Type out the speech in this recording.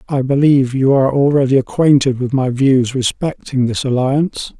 I believe you are already acquainted with my views respecting this alliance.